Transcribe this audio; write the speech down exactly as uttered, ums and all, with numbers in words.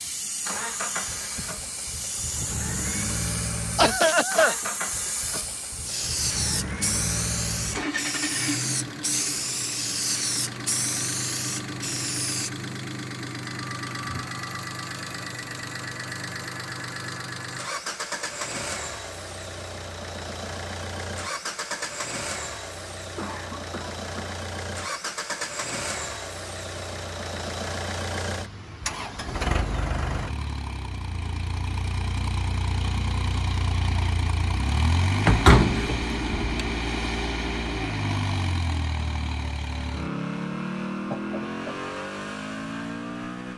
(no speech)